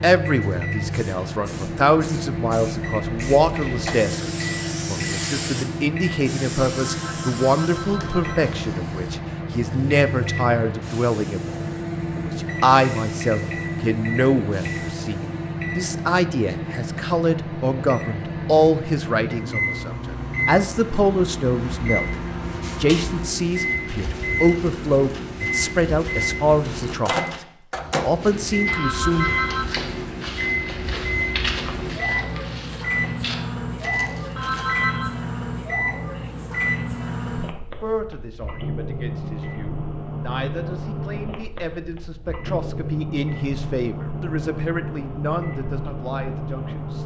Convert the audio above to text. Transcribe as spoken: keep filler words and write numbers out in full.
Everywhere, these canals run for thousands of miles across waterless deserts, forming a system and indicating a purpose, the wonderful perfection of which he is never tired of dwelling upon, and which I myself can nowhere perceive. This idea has colored or governed all his writings on the subject. As the polar snows melt, adjacent seas appear to overflow and spread out as far as the tropics, often seen to assume to this argument against his view, neither does he claim the evidence of spectroscopy in his favor. There is apparently none that does not lie at the junction